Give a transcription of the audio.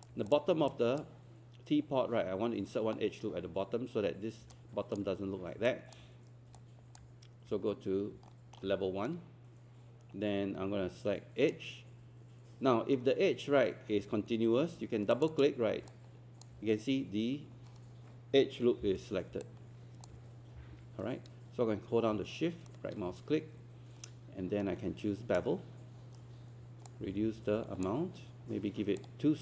The bottom of the teapot, right, I want to insert one edge loop at the bottom so that this bottom doesn't look like that. So go to level 1. Then I'm going to select edge. Now, if the edge, right, is continuous, you can double click, right, you can see the edge loop is selected. Alright, so I can hold down the shift, right mouse click, and then I can choose bevel, reduce the amount, maybe give it 2